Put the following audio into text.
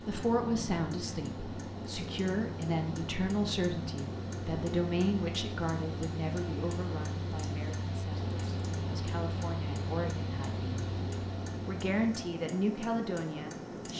The fort was sound asleep, secure in an eternal certainty that the domain which it guarded would never be overrun by American settlers, as California and Oregon had been, were guaranteed that New Caledonia